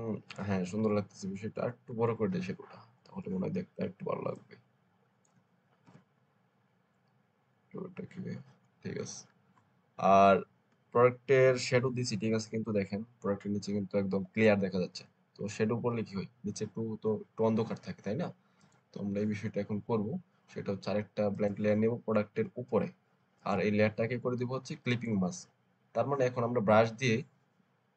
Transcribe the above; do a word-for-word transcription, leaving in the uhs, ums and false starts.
হুম, হ্যাঁ, সুন্দর লাগতেছে। বিষয়টা আরেকটু বড় করে দেই সেগুলা। তাহলে মনে হয় দেখতে আরেকটু ভালো লাগবে। ওটাকে ঠিক আছে। আর প্রোডাক্টের শ্যাডো দিছি, ঠিক আছে, কিন্তু দেখেন প্রোডাক্টের নিচে কিন্তু একদম ক্লিয়ার দেখা যাচ্ছে। তো শ্যাডো করলে কি হয়, নিচে একটু তো একটু অন্ধকার থাকে, তাই না? তো আমরা এই বিষয়টা এখন করব। সেটা হচ্ছে আরেকটা ব্ল্যাঙ্ক লেয়ার নেব প্রোডাক্টের উপরে, আর এই লেয়ারটাকে করে দিব হচ্ছে ক্লিপিং মাস্ক। তার মানে এখন আমরা ব্রাশ দিয়ে